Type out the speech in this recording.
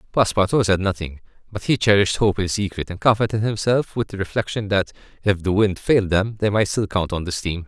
Passepartout said nothing, but he cherished hope in secret and comforted himself with the reflection that if the wind failed them, they might still count on the steam.